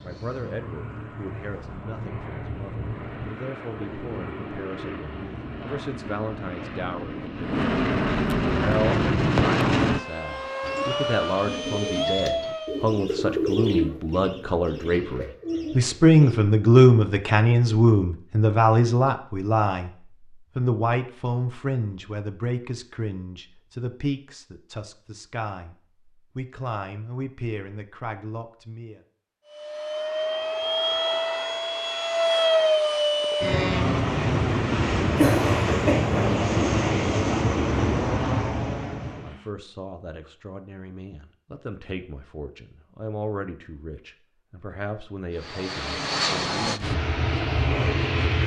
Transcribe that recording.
My brother Edward, who inherits nothing from his mother, will therefore be poor in comparison with me. Ever since Valentine's dowry has been well, I'm sad. Look at that large clumsy bed, hung with such gloomy, blood-colored drapery. We spring from the gloom of the canyon's womb, in the valley's lap we lie. From the white foam fringe where the breakers cringe, to the peaks that tusk the sky. We climb and we peer in the crag-locked mere. I first saw that extraordinary man. Let them take my fortune. I am already too rich, and perhaps when they have taken it...